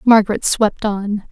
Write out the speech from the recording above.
Margaret swept on.